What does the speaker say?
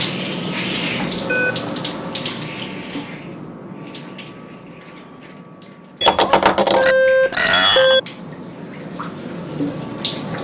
(no speech)